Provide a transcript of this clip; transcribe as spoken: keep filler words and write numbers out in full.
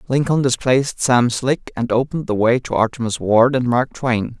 Lincoln displaced Sam Slick and opened the way to Artemus Ward and Mark Twain.